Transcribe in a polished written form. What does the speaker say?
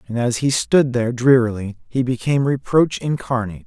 And as he stood there drearily, he became reproach incarnate.